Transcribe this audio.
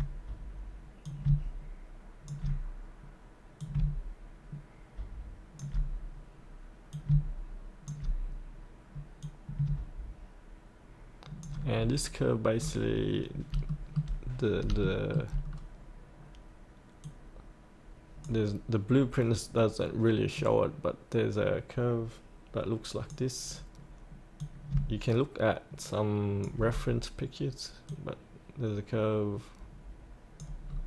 And this curve basically the blueprint doesn't really show it, but there's a curve that looks like this. You can look at some reference pictures, but there's a curve